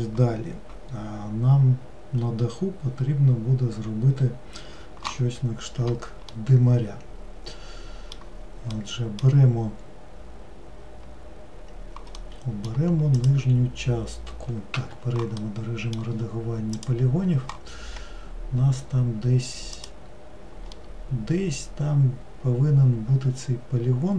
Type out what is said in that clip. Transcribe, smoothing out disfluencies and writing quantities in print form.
Далі нам на даху потрібно буде зробити щось на кшталт димаря. Отже, оберемо нижню частку. Так, перейдемо до режиму редагування полігонів. У нас там десь там повинен бути цей полігон.